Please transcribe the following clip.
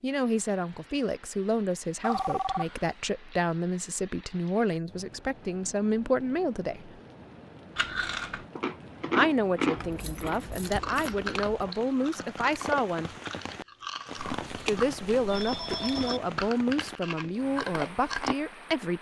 You know, he said Uncle Felix, who loaned us his houseboat to make that trip down the Mississippi to New Orleans, was expecting some important mail today. I know what you're thinking, Bluff, and that I wouldn't know a bull moose if I saw one. After this, we'll learn up that you know a bull moose from a mule or a buck deer every